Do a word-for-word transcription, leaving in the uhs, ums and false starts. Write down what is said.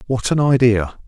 What an idea!